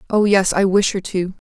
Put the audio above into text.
Oh yes, I wish her to.